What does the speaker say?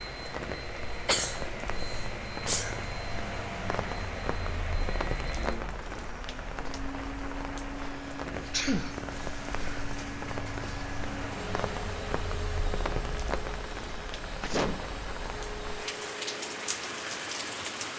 (no speech)